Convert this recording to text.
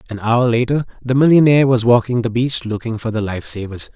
An hour later, the millionaire was walking the beach looking for the lifesavers.